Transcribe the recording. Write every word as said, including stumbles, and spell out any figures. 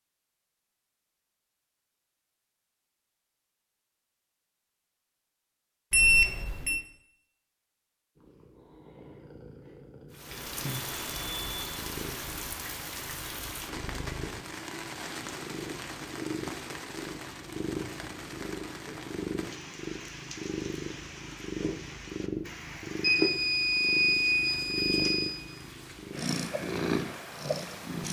(no speech)